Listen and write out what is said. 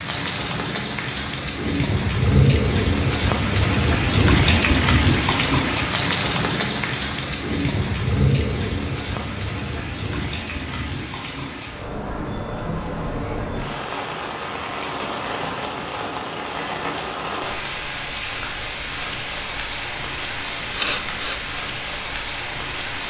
(no speech)